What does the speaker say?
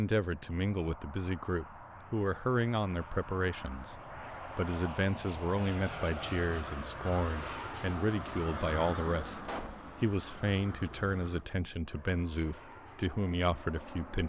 endeavored to mingle with the busy group, who were hurrying on their preparations, but his advances were only met by jeers and scorn, and ridiculed by all the rest. He was fain to turn his attention to Ben Zoof, to whom he offered a few pinches.